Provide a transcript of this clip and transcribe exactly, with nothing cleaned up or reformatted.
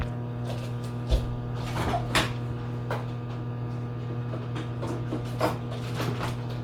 (no speech)